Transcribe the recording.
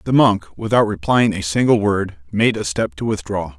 The monk, without replying a single word, made a step to withdraw.